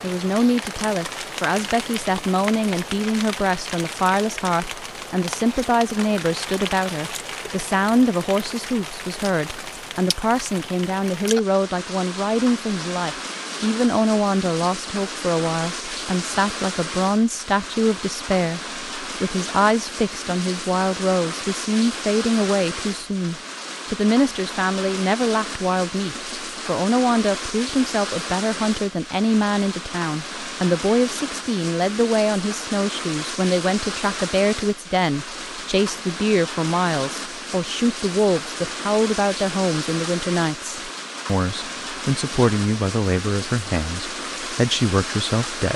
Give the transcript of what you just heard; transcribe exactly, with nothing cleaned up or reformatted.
There was no need to tell her, for as Becky sat moaning and beating her breast on the fireless hearth, and the sympathising neighbours stood about her, the sound of a horse's hoofs was heard, and the parson came down the hilly road like one riding for his life. Even Onawandah lost hope for a while, and sat like a bronze statue of despair, with his eyes fixed on his wild rose, who seemed fading away too soon. But the minister's family never lacked wild meat, for Onawandah proved himself a better hunter than any man in the town, and the boy of sixteen led the way on his snowshoes when they went to track a bear to its den, chase the deer for miles, or shoot the wolves that howled about their homes in the winter nights. Worse than supporting you by the labour of her hands, had she worked herself dead.